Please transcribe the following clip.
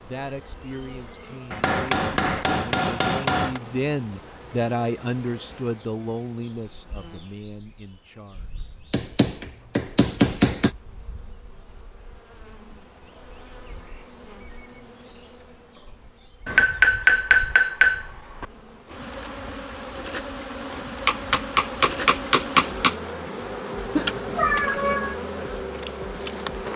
that experience came later. And it was only then that I understood the loneliness of the man in charge.